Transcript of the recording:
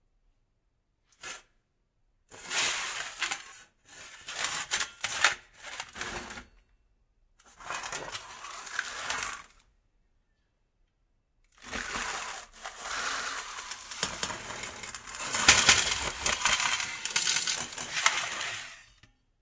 (no speech)